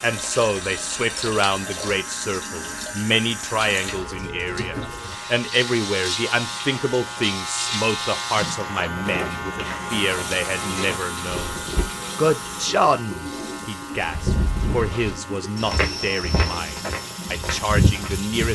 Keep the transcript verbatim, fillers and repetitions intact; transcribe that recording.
And so they swept around the great circle, many triangles in area, and everywhere the unthinkable things smote the hearts of my men with a fear they had never known. "Good John," he gasped, for his was not a daring mind. By charging the nearest